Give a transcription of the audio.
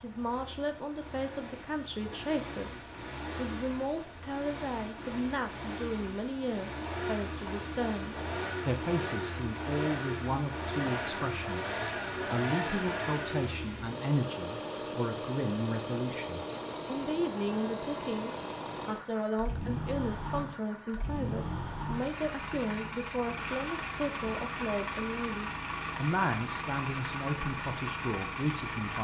His march left on the face of the country traces which the most careless eye could not, during many years, fail to discern. Their faces seemed all with one of two expressions, a leaping exultation and energy, or a grim resolution. In the evening, the two kings, after a long and earnest conference in private, made their appearance before a splendid circle of lords and ladies. A man standing at an open cottage door greeted them